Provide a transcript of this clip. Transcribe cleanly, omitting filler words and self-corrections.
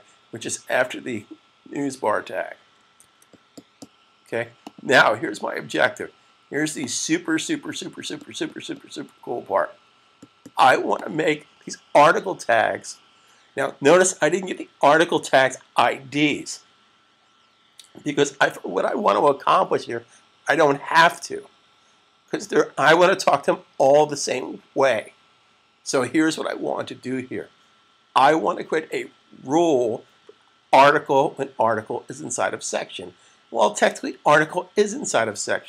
which is after the news bar tag. Okay, now here's my objective. Here's the super cool part. I want to make these article tags. Now, notice I didn't get the article tags IDs because what I want to accomplish here, I don't have to, because I want to talk to them all the same way. So here's what I want to do here. I want to create a rule article when article is inside of section. Well, technically, article is inside of section.